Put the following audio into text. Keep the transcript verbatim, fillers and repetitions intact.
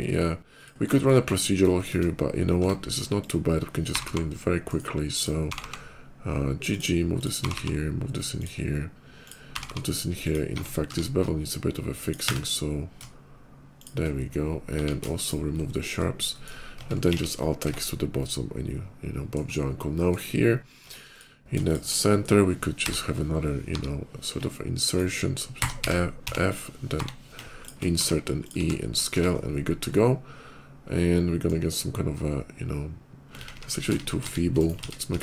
Yeah, we could run a procedural here, but you know what? This is not too bad. We can just clean it very quickly. So uh, G G, move this in here, move this in here, move this in here. In fact, this bevel needs a bit of a fixing, so there we go. And also remove the sharps, and then just Alt X to the bottom, and you, you know, Bob's your uncle. Now here, in that center, we could just have another, you know, sort of insertion, so F, F, and then insert an E and scale, and we're good to go. And we're gonna get some kind of a, you know, it's actually too feeble. Let's make